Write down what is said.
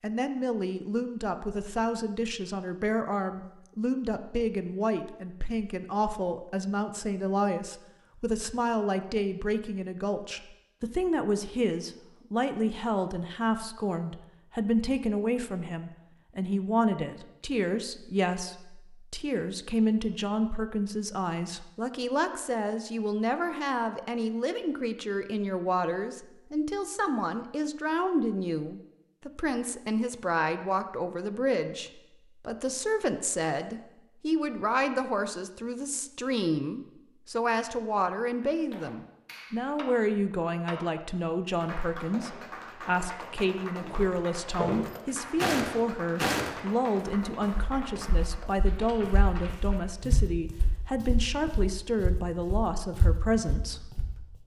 And then Millie loomed up with 1,000 dishes on her bare arm, loomed up big and white and pink and awful as Mount St. Elias, with a smile like day breaking in a gulch. The thing that was his, lightly held and half-scorned, had been taken away from him, and he wanted it. Tears, yes, tears came into John Perkins's eyes. Lucky Luck says you will never have any living creature in your waters until someone is drowned in you. The prince and his bride walked over the bridge, but the servant said he would ride the horses through the stream so as to water and bathe them. Now where are you going, I'd like to know, John Perkins? Asked Katy in a querulous tone, his feeling for her, lulled into unconsciousness by the dull round of domesticity, had been sharply stirred by the loss of her presence.